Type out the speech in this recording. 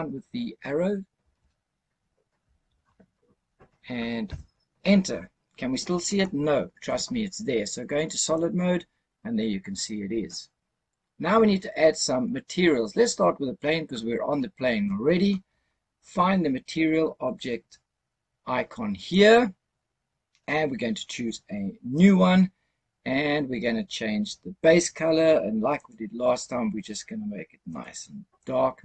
with the arrow and enter. Can we still see it? No, trust me, it's there. So go into solid mode and there you can see it is. Now we need to add some materials. Let's start with the plane because we're on the plane already. Find the material object icon here and we're going to choose a new one and we're going to change the base color, and like we did last time, we're just going to make it nice and dark.